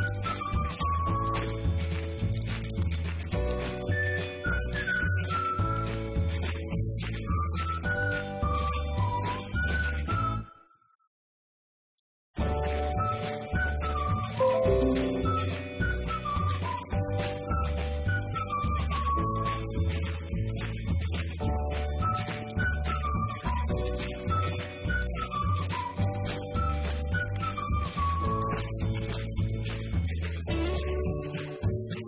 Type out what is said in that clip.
(no speech)